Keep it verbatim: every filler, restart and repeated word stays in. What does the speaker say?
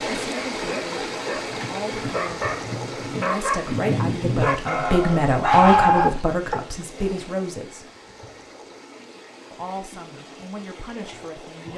I stepped right out of the boat on a big meadow, all covered with buttercups as big as roses. All summer, and when you're punished for a thing, you